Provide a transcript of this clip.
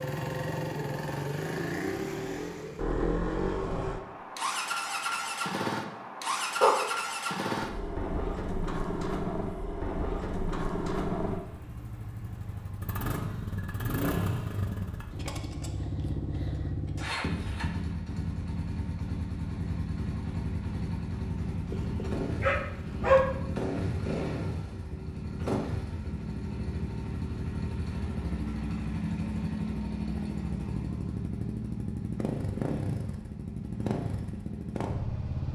(no speech)